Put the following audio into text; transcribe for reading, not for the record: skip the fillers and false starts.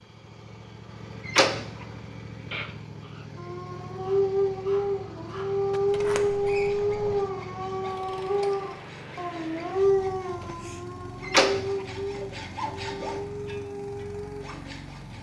(no speech)